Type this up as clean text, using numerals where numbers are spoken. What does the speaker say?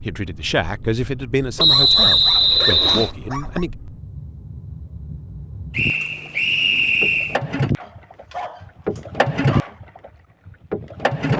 He had treated the shack as if it had been a summer hotel, where you could walk in and